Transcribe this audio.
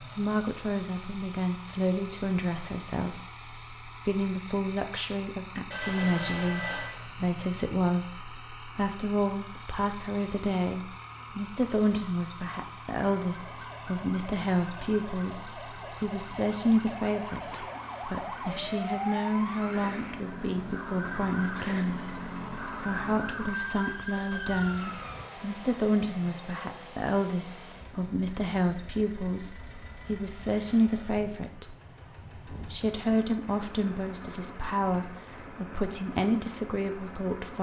So Margaret rose up and began slowly to undress herself, feeling the full luxury of acting leisurely, late as it was. After all, the past hurry of the day, Mr. Thornton was perhaps the eldest of Mr. Hale's pupils. He was certainly the favourite, but if she had known how long it would be before the brightness came, her heart would have sunk low down. Mr. Thornton was perhaps the eldest of Mr. Hale's pupils. He was certainly the favourite. She had heard him often boast of his power of putting any disagreeable thought